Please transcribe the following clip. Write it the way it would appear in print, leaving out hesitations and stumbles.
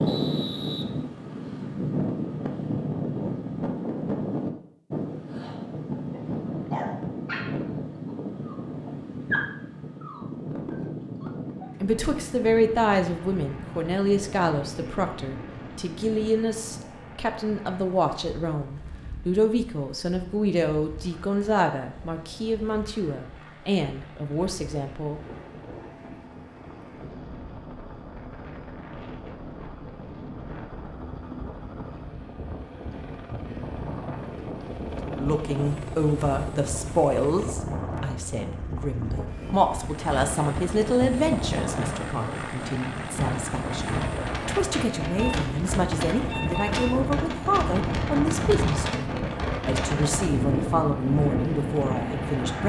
And betwixt the very thighs of women, Cornelius Gallus the proctor, Tigillianus captain of the watch at Rome, Ludovico, son of Guido di Gonzaga, Marquis of Mantua, and, of worse example, looking over the spoils, I said grimly. Moss will tell us some of his little adventures, Mr. Carter continued with satisfaction. It was to get away from him as much as anything that I came over with Father on this business trip. As to receive on the following morning before I had finished breakfast,